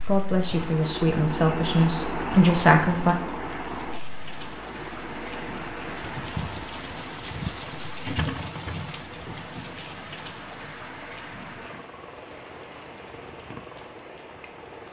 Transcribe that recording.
God bless you for your sweet unselfishness and your sacrifice.